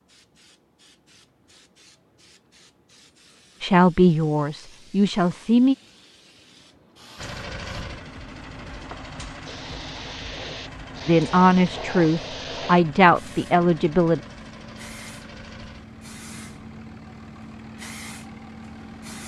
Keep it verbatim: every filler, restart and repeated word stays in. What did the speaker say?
shall be yours. You shall see me. In honest truth, I doubt the eligibility.